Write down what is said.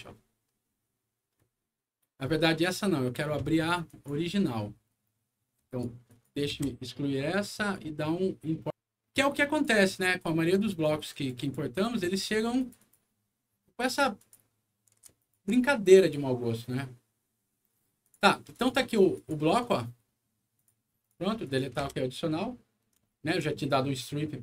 Na verdade, essa não. Eu quero abrir a original. Então, deixa eu excluir essa e dar um import. Que é o que acontece, né? Com a maioria dos blocos que importamos, eles chegam com essa brincadeira de mau gosto, né? Tá, então tá aqui o bloco, ó. Pronto, deletar o que é adicional. Né? Eu já tinha dado um strip